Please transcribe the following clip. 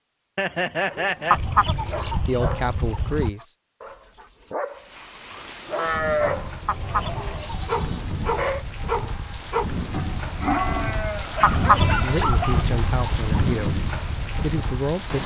The old capital freeze. Written featured on PowerPoint Review. It is the world's